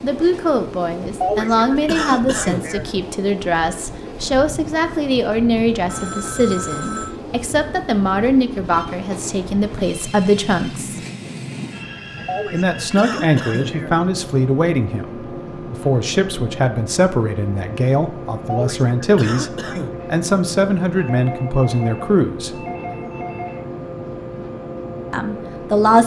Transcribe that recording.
The Blue Coat Boys, and long may they have the sense to keep to their dress, show us exactly the ordinary dress of the citizen, except that the modern knickerbocker has taken the place of the trunks. In that snug anchorage he found his fleet awaiting him. The 4 ships which had been separated in that gale off the Lesser Antilles, and some 700 men composing their crews. The Las